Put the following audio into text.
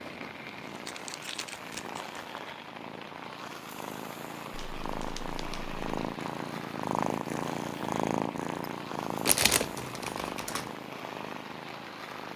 (no speech)